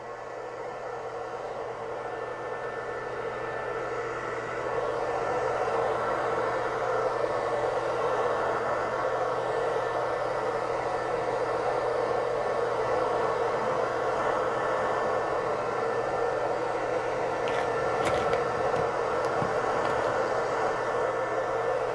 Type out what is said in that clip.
(no speech)